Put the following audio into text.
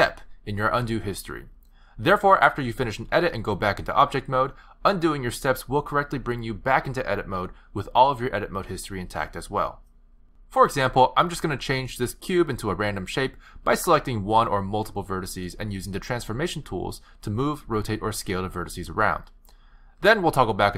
step in your undo history. Therefore, after you finish an edit and go back into object mode, undoing your steps will correctly bring you back into edit mode with all of your edit mode history intact as well. For example, I'm just going to change this cube into a random shape by selecting one or multiple vertices and using the transformation tools to move, rotate, or scale the vertices around. Then we'll toggle back